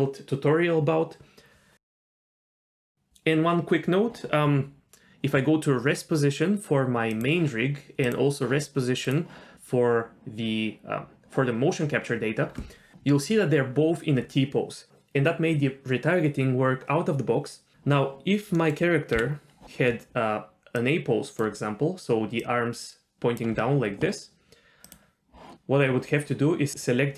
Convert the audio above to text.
tutorial about. And one quick note, if I go to rest position for my main rig and also rest position for the motion capture data, you'll see that they're both in a T-pose, and that made the retargeting work out of the box. Now, if my character had an A-pose, for example, so the arms pointing down like this, what I would have to do is select